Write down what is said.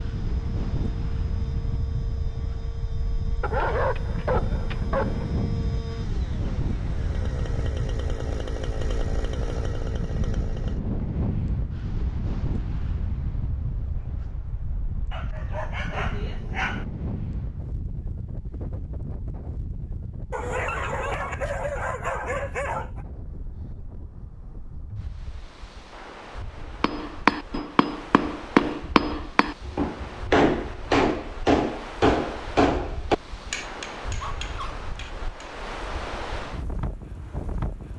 (no speech)